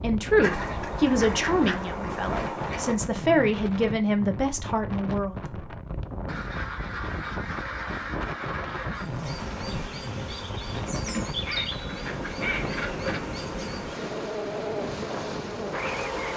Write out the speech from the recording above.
In truth, he was a charming young fellow, since the fairy had given him the best heart in the world.